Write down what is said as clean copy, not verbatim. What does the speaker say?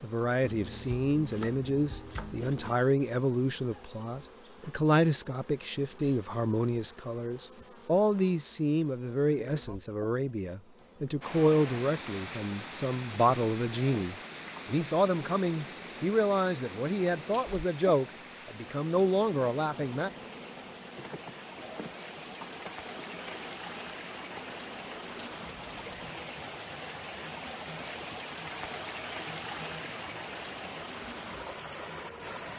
The variety of scenes and images, the untiring evolution of plot, the kaleidoscopic shifting of harmonious colors, all these seem of the very essence of Arabia, and to coil directly from some bottle of a genie. When he saw them coming, he realized that what he had thought was a joke had become no longer a laughing matter.